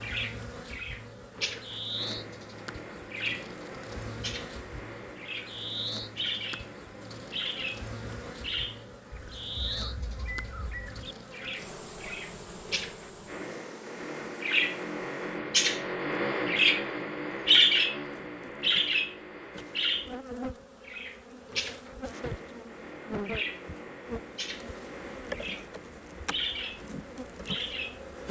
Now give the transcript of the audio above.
(no speech)